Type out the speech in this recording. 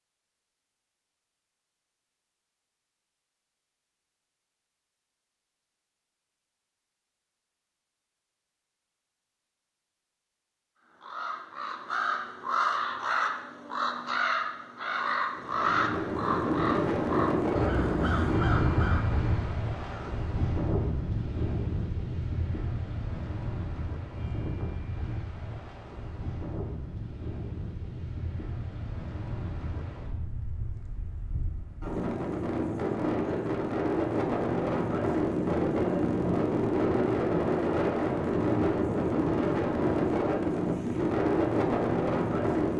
(no speech)